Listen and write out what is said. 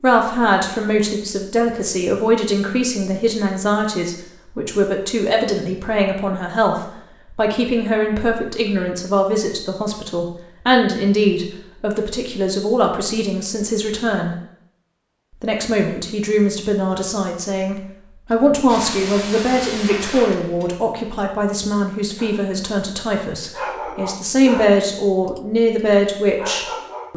Ralph had, from motives of delicacy, avoided increasing the hidden anxieties which were but too evidently preying upon her health, by keeping her in perfect ignorance of our visit to the hospital, and, indeed, of the particulars of all our proceedings since his return. The next moment he drew Mr. Bernard aside, saying: "I want to ask you whether the bed in Victoria Ward, occupied by this man whose fever has turned to typhus, is the same bed, or near the bed, which